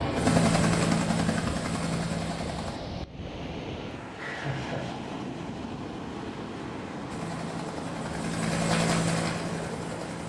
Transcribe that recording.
(no speech)